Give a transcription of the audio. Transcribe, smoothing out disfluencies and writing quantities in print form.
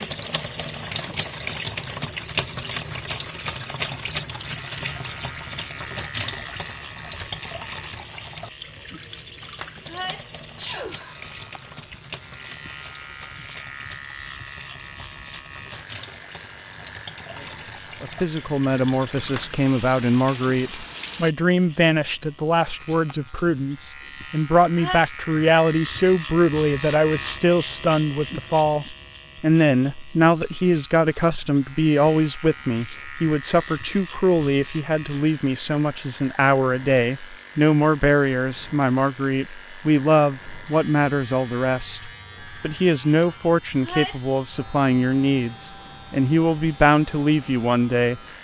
A physical metamorphosis came about in Marguerite. My dream vanished at the last words of Prudence, and brought me back to reality so brutally that I was still stunned with the fall. And then, now that he has got accustomed to be always with me, he would suffer too cruelly if he had to leave me so much as an hour a day. No more barriers, my Marguerite. We love, what matters all the rest? But he has no fortune capable of supplying your needs, and he will be bound to leave you one day,